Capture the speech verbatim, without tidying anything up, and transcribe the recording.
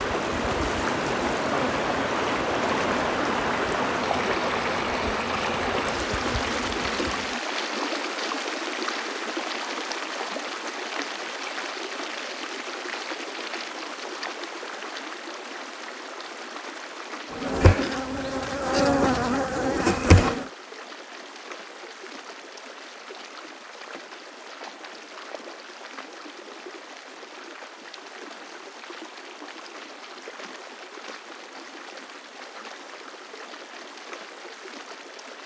(no speech)